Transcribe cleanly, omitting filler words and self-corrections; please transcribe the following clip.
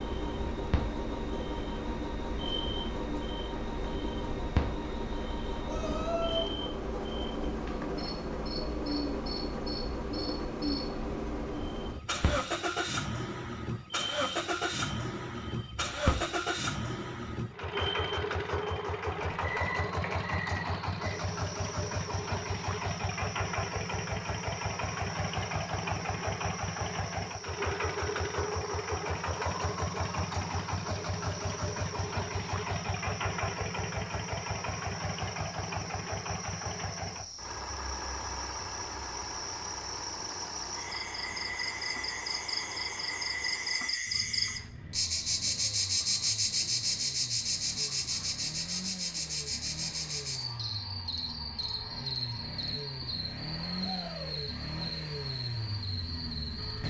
(no speech)